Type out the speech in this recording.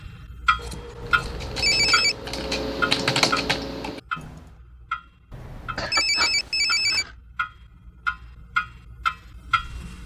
(no speech)